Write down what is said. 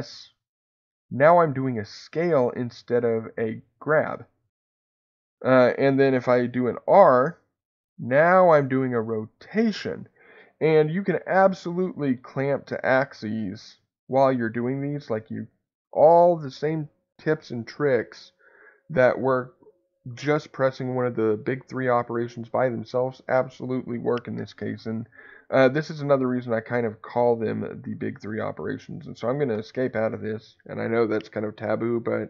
now I'm doing a scale instead of a grab. And then if I do an R, now I'm doing a rotation. And you can absolutely clamp to axes while you're doing these, all the same tips and tricks that work just pressing one of the big 3 operations by themselves absolutely work in this case. And this is another reason I kind of call them the big 3 operations. And so I'm going to escape out of this. And I know that's kind of taboo, but